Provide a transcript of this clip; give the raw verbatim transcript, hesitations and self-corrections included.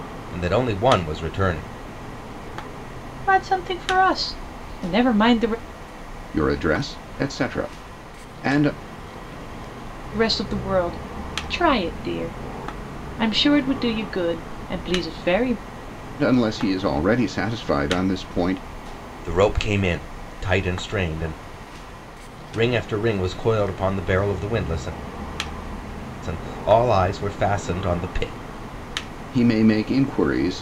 and that only one was returning. Find something for us, and never mind the re your address, et cetera, and the rest of the world. Try it, dear. I'm sure it would do you good, and please us very. Unless he is already satisfied on this point. The rope came in, tight and strained, and ring after ring was coiled upon the barrel of the windlass, and, and all eyes were fastened on the pit. He may make inquiries